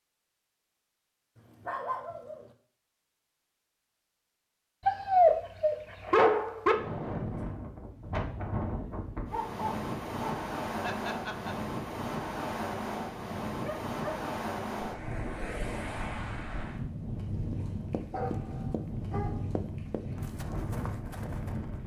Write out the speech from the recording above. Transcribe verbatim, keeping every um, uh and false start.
(no speech)